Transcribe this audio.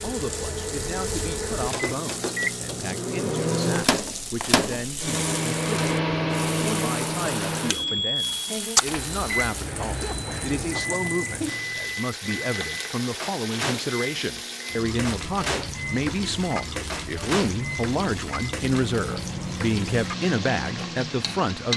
All the flesh is now to be cut off the bones and packed into the sack, which is then used by tying up the opened ends. It is not rapid at all. It is a slow movement, as must be evident from the following consideration. Carried in the pocket may be small, if roomy, a large one in reserve, being kept in a bag at the front of